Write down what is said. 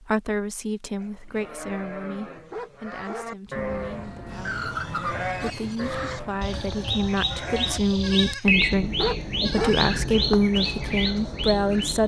Arthur received him with great ceremony, and asked him to remain in the palace. But the youth replied that he came not to consume meat and drink, but to ask a boon of the king. Brow and